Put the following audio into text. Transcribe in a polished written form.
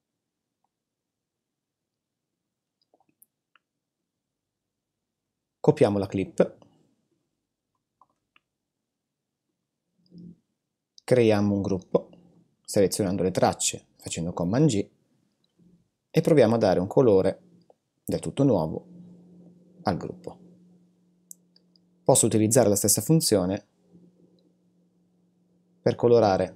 Copiamo la clip, creiamo un gruppo, selezionando le tracce, facendo Command G, e proviamo a dare un colore del tutto nuovo al gruppo. Posso utilizzare la stessa funzione per colorare